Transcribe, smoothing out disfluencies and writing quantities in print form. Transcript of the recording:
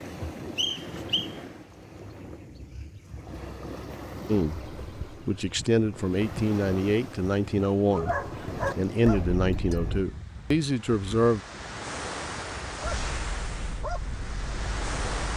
which extended from 1898 to 1901 and ended in 1902. Easy to observe